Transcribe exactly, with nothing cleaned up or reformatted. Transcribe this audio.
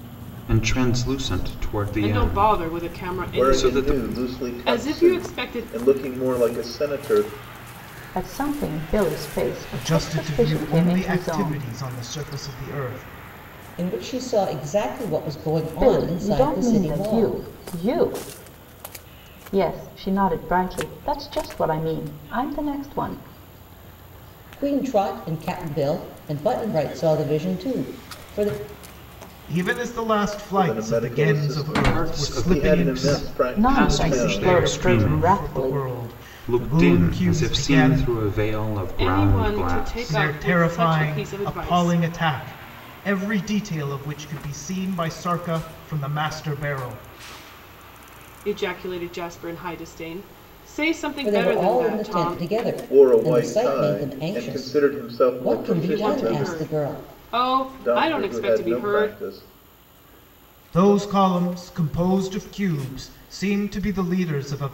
and translucent toward the and end. And don't bother with a camera anyway. So that the loosely as if you expected. And looking more like a senator. At something, Billy's face adjusted to view only activities on the surface of the Earth, in which she saw exactly what was going Billy, on inside the city wall. You, you. Yes, she nodded brightly. That's just what I mean. I'm the next one. Queen Trot and Captain Bill and Button Bright saw the vision too. For the even as the last flights of the Gens of Earth were slipping into non-sight exploded straight and rapidly. Looked dim as if seen through a veil of ground glass. Their terrifying, appalling attack, every detail of which could be seen by Sarka from the master barrel. Ejaculated Jasper in high disdain. Say something better than that, Tom. They were all in the tent together, wore a white tie, and considered himself what can be done, asked the girl. Oh, I don't expect to be heard. Those columns, composed of cubes, seemed to be the leaders of a